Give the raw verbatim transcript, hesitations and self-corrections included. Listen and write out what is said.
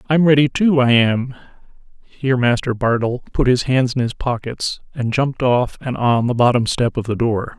I'm ready too, I am. Here Master Bartle put his hands in his pockets and jumped off and on the bottom step of the door.